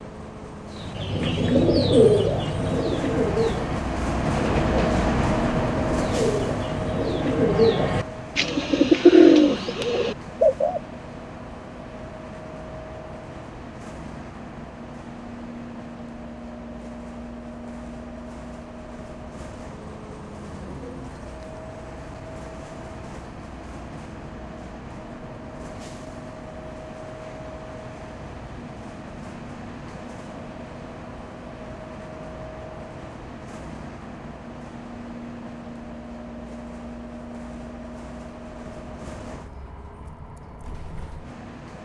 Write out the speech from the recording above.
(no speech)